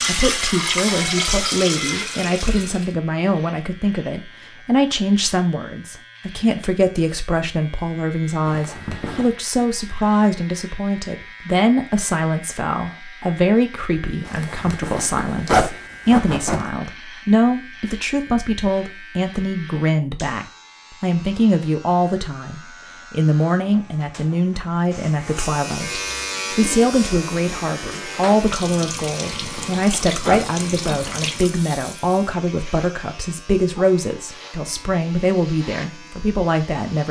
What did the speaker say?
I put teacher where he put lady, and I put in something of my own when I could think of it, and I changed some words. I can't forget the expression in Paul Irving's eyes. He looked so surprised and disappointed. Then a silence fell. A very creepy, uncomfortable silence. Anthony smiled. No, if the truth must be told, Anthony grinned back. I am thinking of you all the time. In the morning, and at the noontide, and at the twilight. We sailed into a great harbor, all the color of gold, and I stepped right out of the boat on a big meadow, all covered with buttercups as big as roses. Till spring, but they will be there, for people like that never